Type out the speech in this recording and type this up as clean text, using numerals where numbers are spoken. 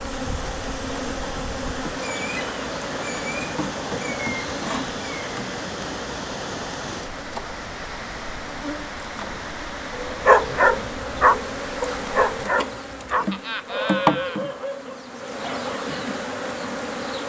(no speech)